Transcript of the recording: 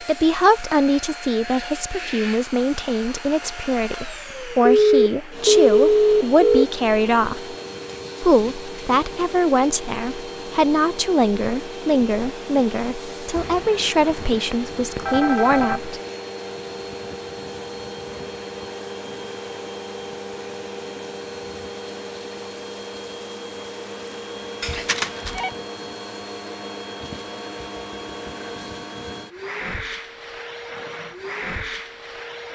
It behoved Undie to see that his perfume was maintained in its purity, or he, too, would be carried off. Who, that ever went there, had not to linger, till every shred of patience was clean worn out?